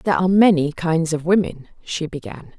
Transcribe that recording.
"There are many kinds of women," she began.